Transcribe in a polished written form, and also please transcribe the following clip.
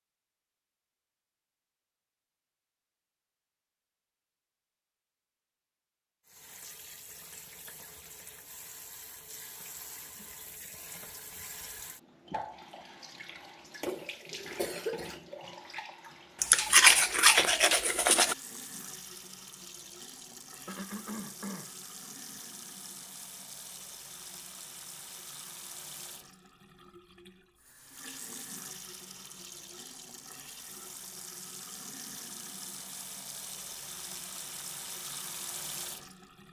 (no speech)